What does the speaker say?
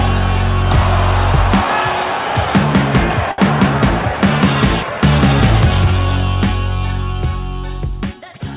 (no speech)